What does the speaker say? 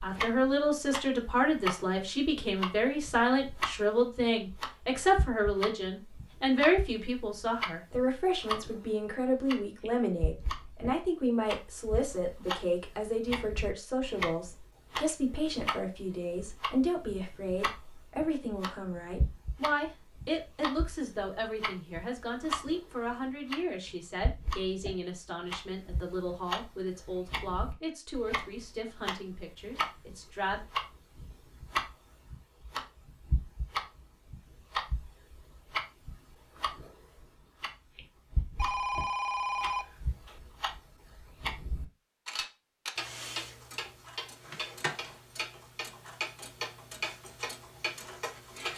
After her little sister departed this life, she became a very silent, shriveled thing, except for her religion, and very few people saw her. The refreshments would be incredibly weak lemonade, and I think we might solicit the cake as they do for church sociables. Just be patient for a few days, and don't be afraid. Everything will come right. Why, it looks as though everything here has gone to sleep for 100 years, she said, gazing in astonishment at the little hall with its old clock, its 2 or 3 stiff hunting pictures, its drab...